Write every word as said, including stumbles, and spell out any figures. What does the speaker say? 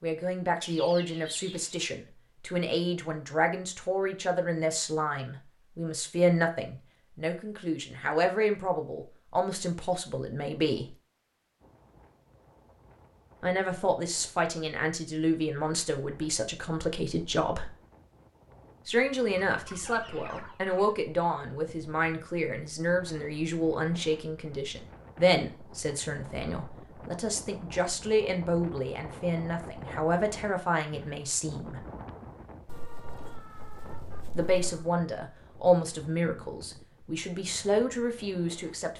We are going back to the origin of superstition, to an age when dragons tore each other in their slime. We must fear nothing, no conclusion, however improbable, almost impossible it may be. I never thought this fighting an antediluvian monster would be such a complicated job. Strangely enough, he slept well, and awoke at dawn with his mind clear and his nerves in their usual unshaken condition. Then, said Sir Nathaniel, let us think justly and boldly, and fear nothing, however terrifying it may seem. The base of wonder, almost of miracles, we should be slow to refuse to accept